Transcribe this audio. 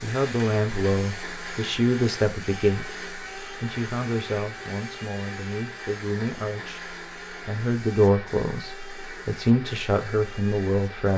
She held the lamp low to shew the step of the gate, and she found herself once more beneath the gloomy arch, and heard the door close, that seemed to shut her from the world forever.